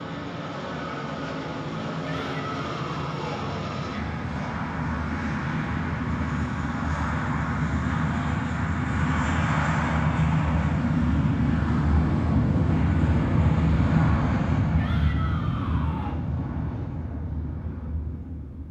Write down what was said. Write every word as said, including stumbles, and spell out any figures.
(no speech)